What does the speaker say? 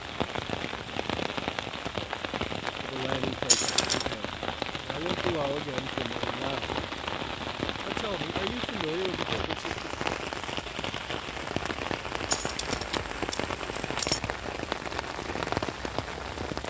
The landing page. Okay. I went through all again for me. Now, tell me, are you familiar with the differences?